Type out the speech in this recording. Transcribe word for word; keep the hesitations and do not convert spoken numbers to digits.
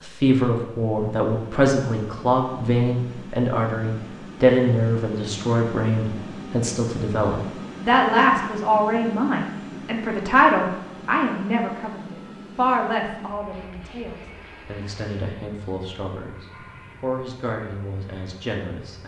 fever of war that will presently clog vein and artery, deaden nerve, and destroy brain, and still to develop. That last was already mine, and for the title, I have never coveted it, far less all that it entails. And extended a handful of strawberries, for his guardian was as generous